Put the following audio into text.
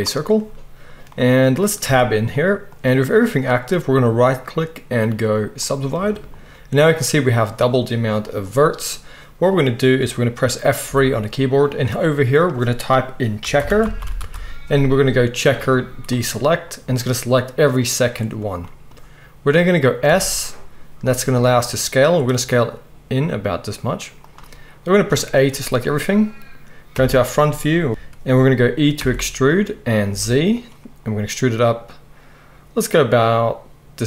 a circle. And let's tab in here. And with everything active, we're going to right click and go subdivide. And now you can see we have double the amount of verts. What we're going to do is we're going to press F3 on the keyboard. And over here, we're going to type in checker. And we're going to go checker deselect. And it's going to select every second one. We're then going to go S. And that's going to allow us to scale. We're going to scale in about this much. We're going to press A to select everything. Go into our front view. And we're going to go E to extrude and Z. And we're going to extrude it up. Let's go about